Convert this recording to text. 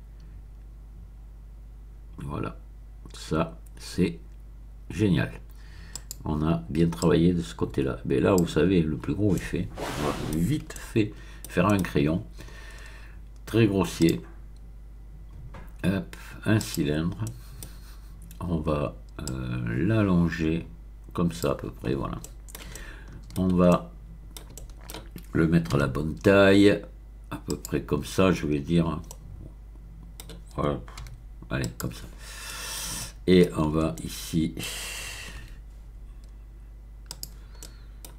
Voilà, ça c'est génial. On a bien travaillé de ce côté-là. Mais là, vous savez, le plus gros est fait. On va vite fait faire un crayon très grossier. Hop, un cylindre. On va l'allonger comme ça à peu près, voilà. On va le mettre à la bonne taille, à peu près comme ça, je vais dire. Voilà, allez, comme ça. Et on va ici